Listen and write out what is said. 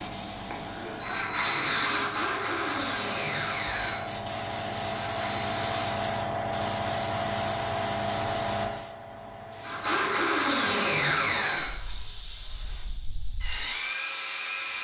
(no speech)